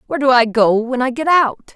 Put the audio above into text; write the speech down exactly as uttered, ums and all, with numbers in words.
Where do I go when I get out?